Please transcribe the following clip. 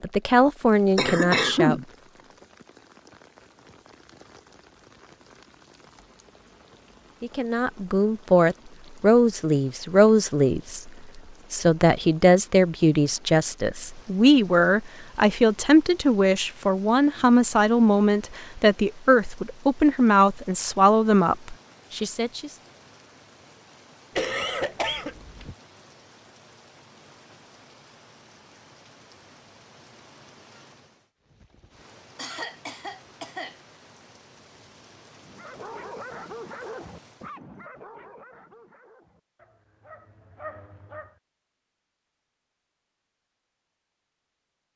but the Californian cannot shout. He cannot boom forth, rose leaves, so that he does their beauties justice. I feel tempted to wish for one homicidal moment that the earth would open her mouth and swallow them up. She said she's...